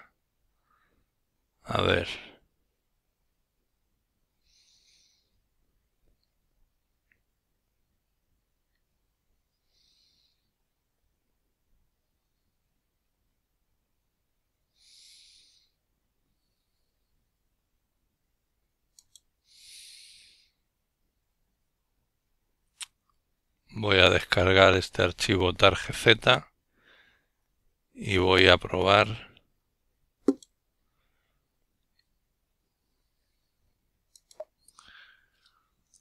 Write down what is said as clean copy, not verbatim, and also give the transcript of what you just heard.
A ver. Voy a descargar este archivo targz y voy a probar.